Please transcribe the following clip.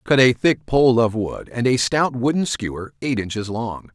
Cut a thick pole of wood and a stout wooden skewer 8 inches long.